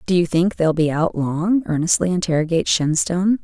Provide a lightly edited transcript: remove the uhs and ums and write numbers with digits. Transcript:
Do you think they'll be out long? Earnestly interrogates Shenstone.